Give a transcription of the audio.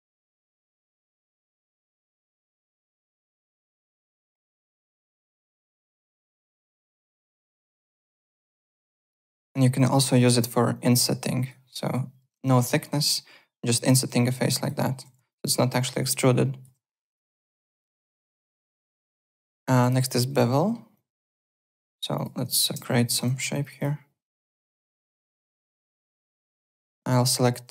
And you can also use it for insetting. So no thickness, just insetting a face like that. It's not actually extruded. Next is bevel. So let's create some shape here. I'll select